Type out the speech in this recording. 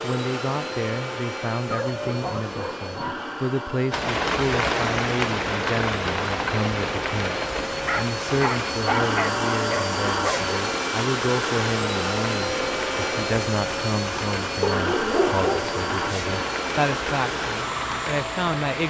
When they got there they found everything in a bustle, for the place was full of fine ladies and gentlemen who had come with the King, and the servants were hurrying here and there to wait. "I will go for him in the morning, if he does not come home to night," called the soldier peasant. "Satisfaction! But I found my